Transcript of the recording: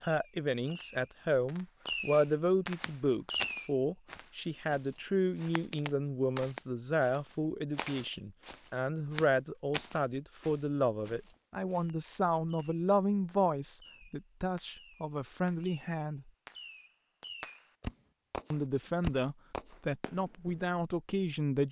Her evenings at home were devoted to books, for she had the true New England woman's desire for education, and read or studied for the love of it. I want the sound of a loving voice, the touch of a friendly hand. The defender, that not without occasion the